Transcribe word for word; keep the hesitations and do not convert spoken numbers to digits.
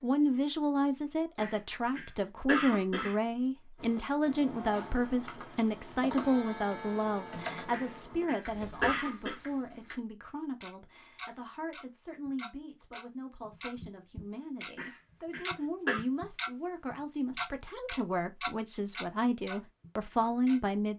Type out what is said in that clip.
One visualizes it as a tract of quivering gray, intelligent without purpose, and excitable without love, as a spirit that has altered before it can be chronicled, as a heart that certainly beats but with no pulsation of humanity. So take warning, you must work or else you must pretend to work, which is what I do. For falling by mid